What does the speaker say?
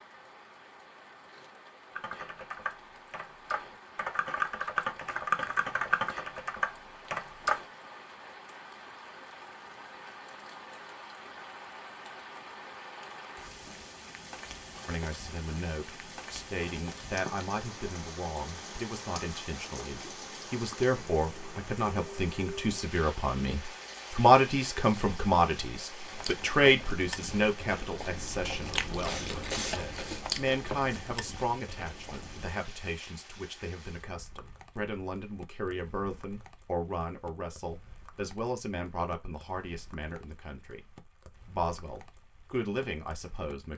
I sent him a note stating that I might have given the wrong, but it was not intentionally. He was therefore, I could not help thinking, too severe upon me. Commodities come from commodities, but trade produces no capital accession of wealth, he said. Mankind have a strong attachment to the habitations to which they have been accustomed. Bred in London will carry a burthen, or run, or wrestle, as well as a man brought up in the hardiest manner in the country. Boswell. Good living, I suppose,